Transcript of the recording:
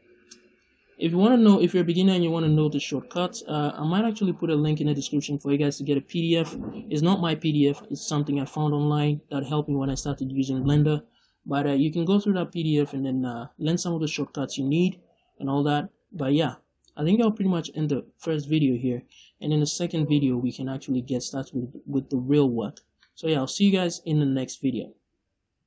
If you want to know, if you're a beginner and you want to know the shortcuts, I might actually put a link in the description for you guys to get a PDF. It's not my PDF, it's something I found online that helped me when I started using Blender. But you can go through that PDF and then learn some of the shortcuts you need and all that. But yeah, I think I'll pretty much end the first video here, and in the second video we can actually get started with the real work. So yeah, I'll see you guys in the next video.